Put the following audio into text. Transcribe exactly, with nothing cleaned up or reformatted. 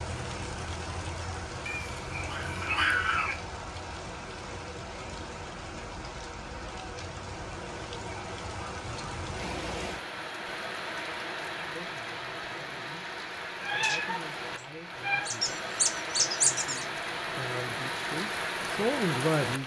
So, und so weiter.